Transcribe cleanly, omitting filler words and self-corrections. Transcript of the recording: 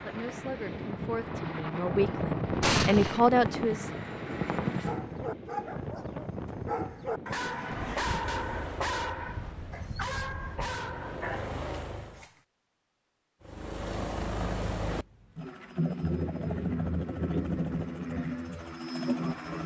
But no sluggard came forth to me, nor weakling, and he called out to his